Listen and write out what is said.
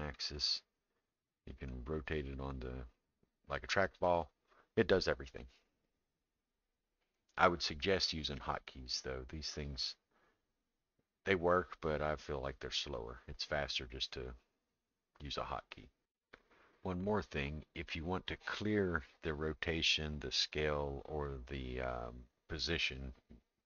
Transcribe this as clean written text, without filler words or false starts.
axis. You can rotate it onto like a trackball. It does everything. I would suggest using hotkeys though. These things, they work, but I feel like they're slower. It's faster just to use a hotkey. One more thing, if you want to clear the rotation, the scale, or the position,